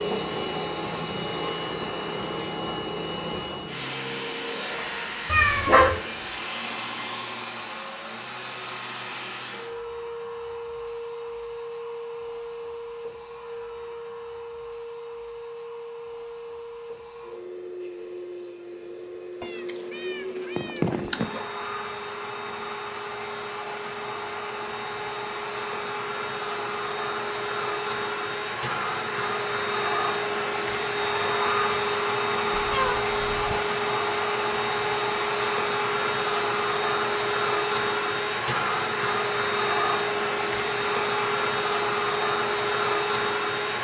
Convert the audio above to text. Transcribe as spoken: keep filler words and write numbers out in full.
(no speech)